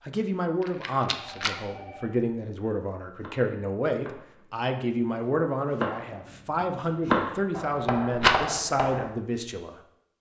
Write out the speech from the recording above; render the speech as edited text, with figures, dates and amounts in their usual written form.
"I give you my word of honor," said Napoleon, forgetting that his word of honor could carry no weight. "I give you my word of honor that I have 530,000 men this side of the Vistula."